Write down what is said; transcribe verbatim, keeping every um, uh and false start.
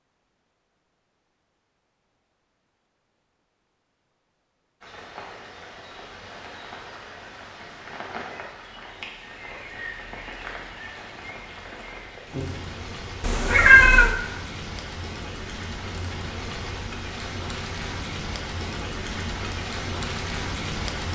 (no speech)